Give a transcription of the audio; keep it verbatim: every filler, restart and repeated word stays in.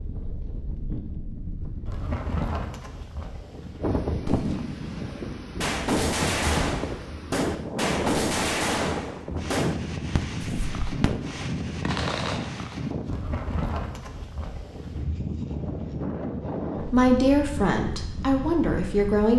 My dear friend, I wonder if you're growing